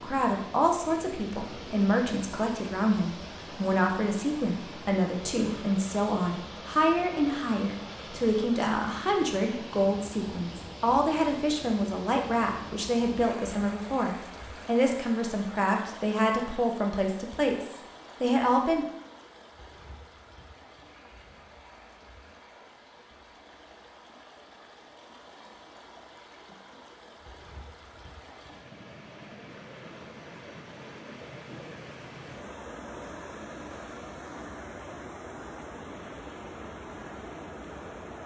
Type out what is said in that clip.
A crowd of all sorts of people and merchants collected round him. One offered to see him, another 2, and so on, higher and higher, till they came to 100 gold sequins. All they had to fish from was a light raft which they had built the summer before, and this cumbersome craft they had to pull from place to place. They had all been